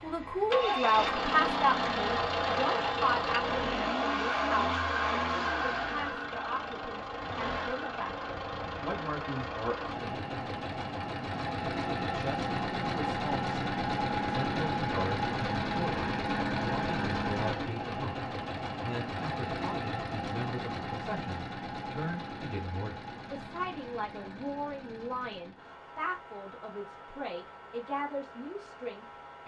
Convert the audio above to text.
Well, the cooling drought passed out to me one pot after leaving this house would pass the occupants and build a factory. White markings are often detected. Just the small central guard and after talking to members of the procession, turned to give an order. Deciding like a roaring lion, baffled of its prey, it gathers new strength